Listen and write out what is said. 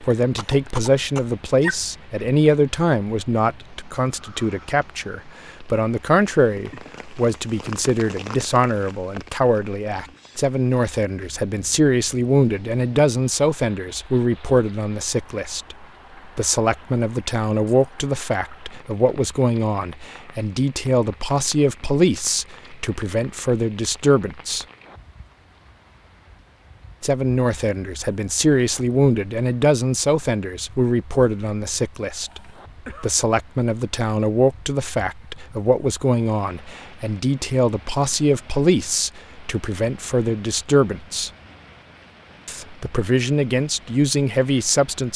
For them to take possession of the place at any other time was not to constitute a capture, but on the contrary, was to be considered a dishonorable and cowardly act. 7 North Enders had been seriously wounded, and a dozen South Enders were reported on the sick list. The selectmen of the town awoke to the fact of what was going on, and detailed a posse of police to prevent further disturbance. 7 North Enders had been seriously wounded, and a dozen South Enders were reported on the sick list. The selectmen of the town awoke to the fact of what was going on, and detailed a posse of police to prevent further disturbance. The provision against using heavy substances